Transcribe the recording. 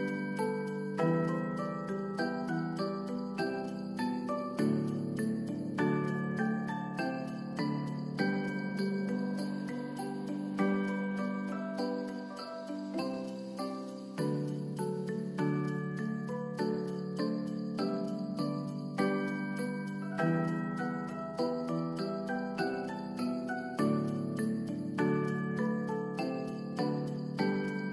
(no speech)